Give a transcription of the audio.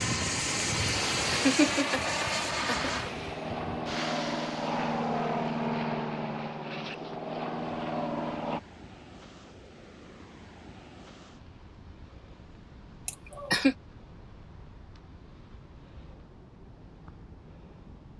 (no speech)